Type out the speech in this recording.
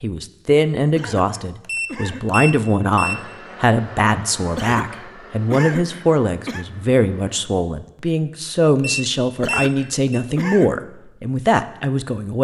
He was thin and exhausted, was blind of one eye, had a bad sore back, and one of his forelegs was very much swollen. Being so, Mrs. Shelfer, I need say nothing more. And with that, I was going away.